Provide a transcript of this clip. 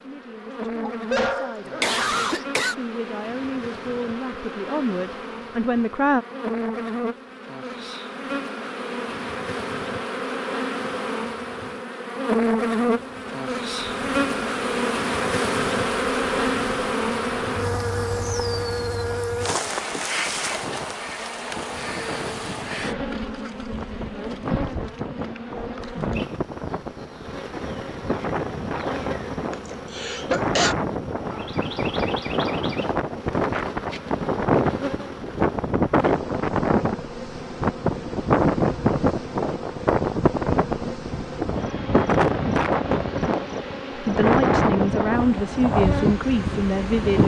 Ione was drawn rapidly onward, and when the crowd... The lightnings around Vesuvius increase in their vivid